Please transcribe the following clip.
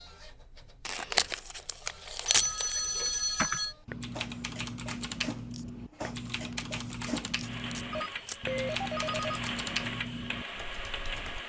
(no speech)